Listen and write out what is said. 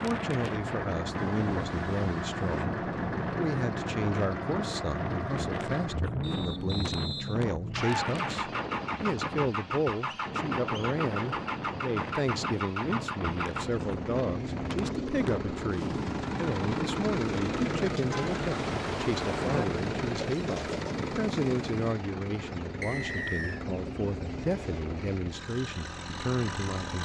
Fortunately for us, the wind wasn't blowing strong. We had to change our course some and hustled faster, and the blazing trail chased us. He has killed the bull, chewed up a ram, made Thanksgiving mincemeat of several dogs, chased a pig up a tree, and only this morning ate 2 chickens and a duck, chased a farmer into his hayloft. The President's inauguration at Washington called forth a deafening demonstration. He turned to my